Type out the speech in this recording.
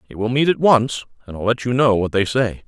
He will meet at once, and I'll let you know what they say.